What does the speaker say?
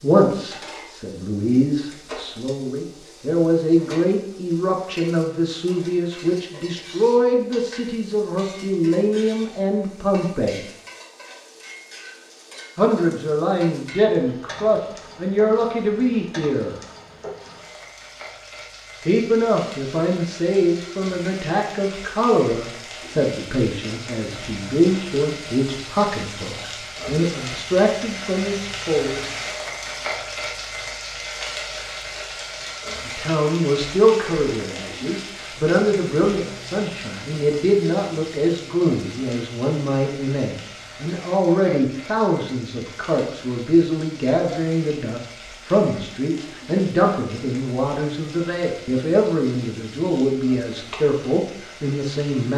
Once, said Louise slowly, there was a great eruption of Vesuvius which destroyed the cities of Herculaneum and Pompeii. Hundreds are lying dead and crushed, and you're lucky to be here. Keep enough if I'm saved from an attack of cholera, said the patient as he reached forth his pocketbook and extracted from his folds. The town was still covered in ashes, but under the brilliant sunshine it did not look as gloomy as one might imagine, and already thousands of carts were busily gathering the dust from the streets and dumping it in the waters of the bay. If every individual would be as careful in the same manner